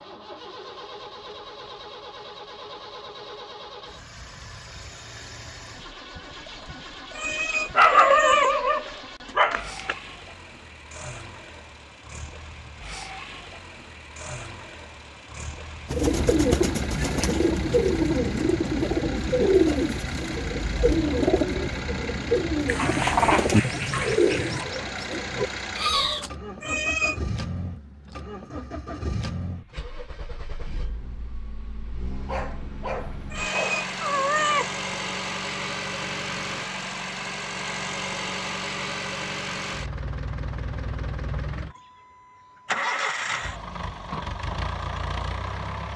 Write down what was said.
(no speech)